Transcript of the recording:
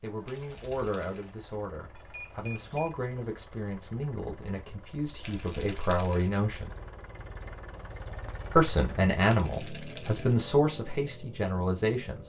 They were bringing order out of disorder, having a small grain of experience mingled in a confused heap of a priori notion. Person and animal has been the source of hasty generalizations,